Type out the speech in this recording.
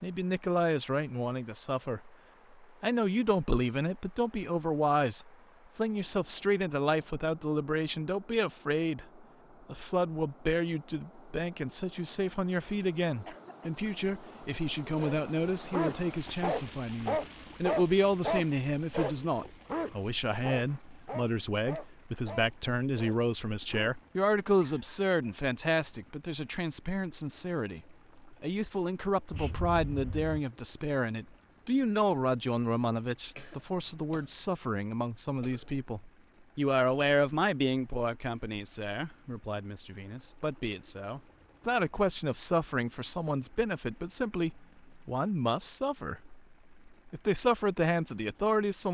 Maybe Nikolai is right in wanting to suffer. I know you don't believe in it, but don't be overwise. Fling yourself straight into life without deliberation. Don't be afraid. The flood will bear you to the bank and set you safe on your feet again. In future, if he should come without notice, he will take his chance of finding you. And it will be all the same to him if it does not. I wish I had, mutters Weg, with his back turned as he rose from his chair. Your article is absurd and fantastic, but there's a transparent sincerity. A youthful, incorruptible pride and the daring of despair in it. Do you know, Rodion Romanovich, the force of the word suffering among some of these people? You are aware of my being poor company, sir, replied Mr. Venus, but be it so. It's not a question of suffering for someone's benefit, but simply, one must suffer. If they suffer at the hands of the authorities, so